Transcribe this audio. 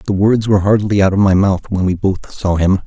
The words were hardly out of my mouth when we both saw him,